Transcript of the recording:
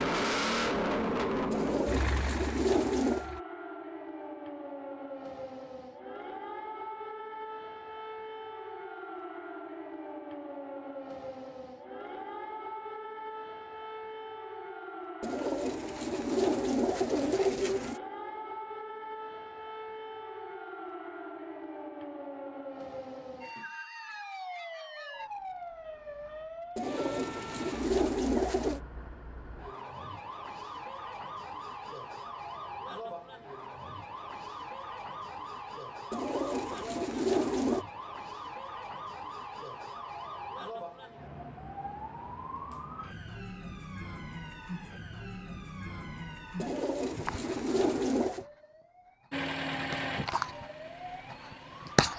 (no speech)